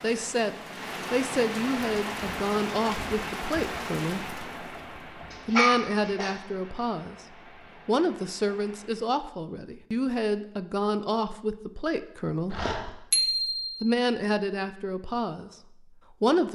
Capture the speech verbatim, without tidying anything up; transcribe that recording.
They said, they said you had gone off with the plate, Colonel. The man added after a pause. One of the servants is off already. You had gone off with the plate, Colonel. The man added after a pause. One of the